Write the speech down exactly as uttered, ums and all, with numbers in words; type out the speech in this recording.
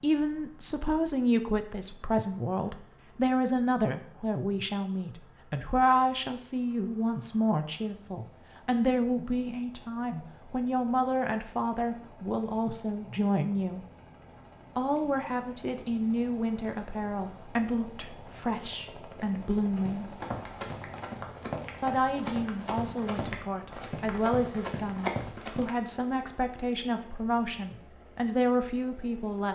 Even supposing you quit this present world, there is another where we shall meet, and where I shall see you once more cheerful, and there will be a time when your mother and father will also join you." All were habited in new winter apparel, and looked fresh and blooming. Sadaijin also went to court, as well as his sons, who had some expectation of promotion, and there were few people left